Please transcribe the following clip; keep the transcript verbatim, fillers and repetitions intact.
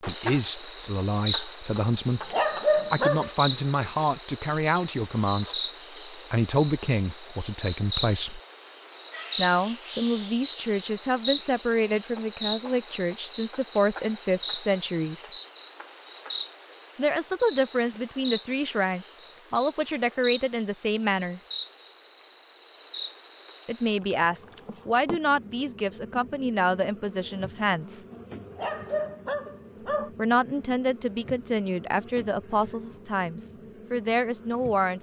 "He is still alive," said the huntsman. "I could not find it in my heart to carry out your commands." And he told the king what had taken place. Now, some of these churches have been separated from the Catholic Church since the fourth and fifth centuries. There is little difference between the three shrines, all of which are decorated in the same manner. It may be asked, why do not these gifts accompany now the imposition of hands? Were not intended to be continued after the apostles' times, for there is no warrant